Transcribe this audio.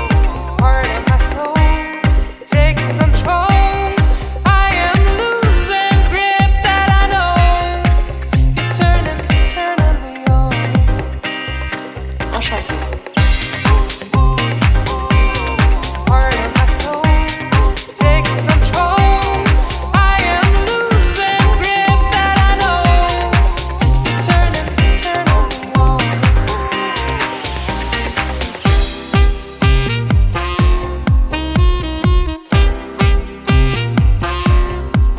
(no speech)